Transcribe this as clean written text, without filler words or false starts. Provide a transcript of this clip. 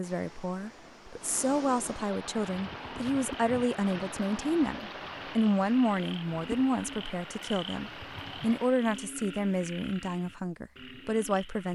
was very poor, but so well supplied with children that he was utterly unable to maintain them, and one morning more than once prepared to kill them, in order not to see their misery in dying of hunger. But his wife prevented